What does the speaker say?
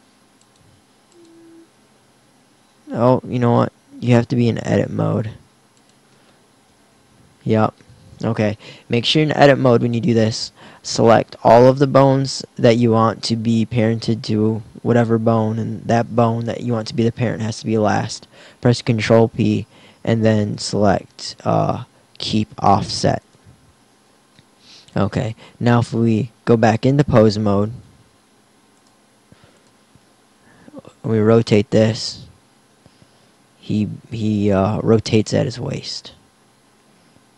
Oh, you know what? You have to be in edit mode. Yep. Okay. Make sure you're in edit mode when you do this. Select all of the bones that you want to be parented to whatever bone, and that bone that you want to be the parent has to be last. Press Control P and then select keep offset. Okay. Now if we go back into pose mode, we rotate this, he rotates at his waist.